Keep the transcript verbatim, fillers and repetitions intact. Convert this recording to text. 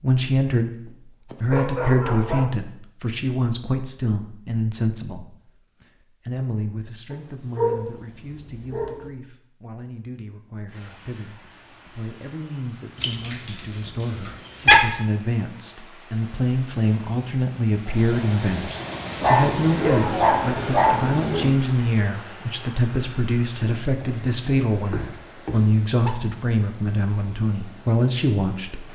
When she entered, her aunt appeared to have fainted, for she was quite still and insensible; and Emily, with a strength of mind that refused to yield to grief, while any duty required her activity, by every means that seemed likely to restore her, her person advanced, and the playing flame alternately appeared and vanished. She had no doubt but that the violent change in the air, which the tempest produced, had effected this fatal one on the exhausted frame of Madame Montoni; while, as she watched,